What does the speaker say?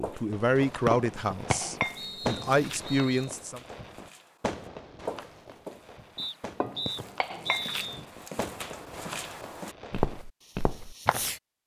to a very crowded house, and I experienced something.